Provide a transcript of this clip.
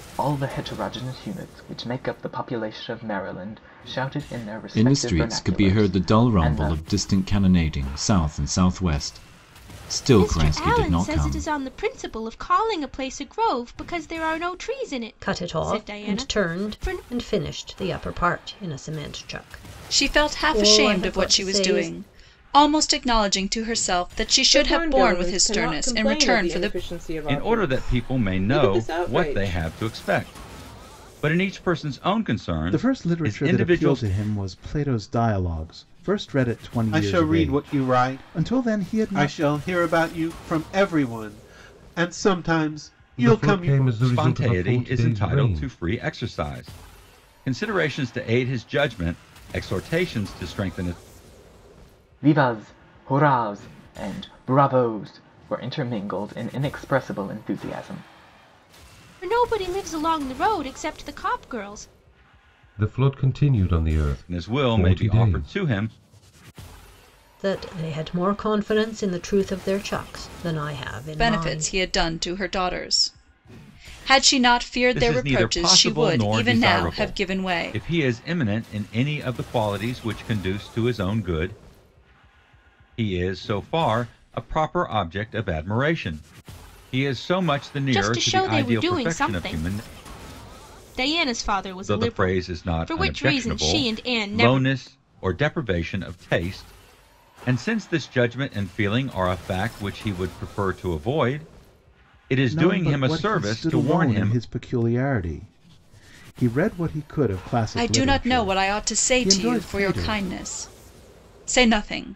All the heterogeneous units which make up the population of Maryland shouted in their respective vernaculars. In the streets could be heard the dull rumble of distant cannonading, south and southwest. Still Kerensky did not come. Mr. Allen says it is on the principle of calling a place a grove because there are no trees in it. Cut it off and turned and finished the upper part in a cement chuck. She felt half ashamed of what she was doing, almost acknowledging to herself that she should have borne with his sternness in return for the... in order that people may know what they have to expect. But in each person's own concern, the first literature that appealed to him was Plato's Dialogues, first read at 20 years of age. I shall read what you write. Until then he had not... I shall hear about you from everyone, and sometimes you'll come... Spontaneity is entitled to free exercise. Considerations to aid his judgment, exhortations to strengthen it. Vivas, hurrahs, and bravos were intermingled in inexpressible enthusiasm. Nobody lives along the road except the cop girls. The flood continued on the earth. And his will may be offered to him. That they had more confidence in the truth of their chucks than I have in benefits mine. He had done to her daughters. Had she not feared their reproaches, she would, even now, have given way. If he is eminent in any of the qualities which conduce to his own good, he is, so far, a proper object of admiration. He is so much the nearer to the ideal perfection of human. Diana's father was a liberal, the phrase is not for which reason she and Anne never... lowness or deprivation of taste, and since this judgment and feeling are a fact which he would prefer to avoid, it is doing him a service to warn him his peculiarity. He read what he could of classic literature. I do not know what I ought to say to you for your kindness. Say nothing.